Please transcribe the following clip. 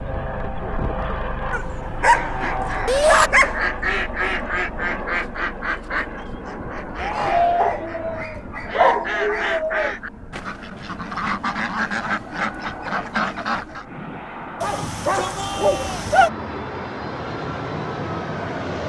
(no speech)